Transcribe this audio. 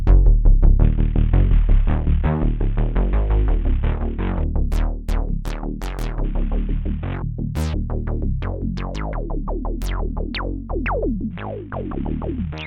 (no speech)